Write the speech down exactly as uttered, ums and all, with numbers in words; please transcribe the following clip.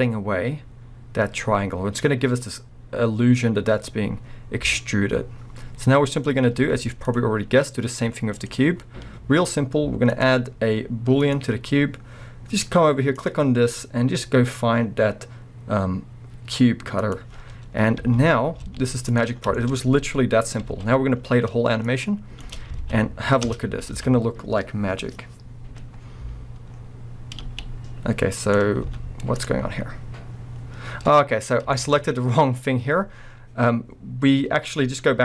away that triangle. It's going to give us this illusion that that's being extruded. So now we're simply going to do, as you've probably already guessed, do the same thing with the cube. Real simple. We're going to add a boolean to the cube. Just come over here, click on this, and just go find that um, cube cutter. And now this is the magic part. It was literally that simple. Now we're going to play the whole animation and have a look at this. It's going to look like magic. Okay, so what's going on here? Okay, so I selected the wrong thing here. Um, we actually just go back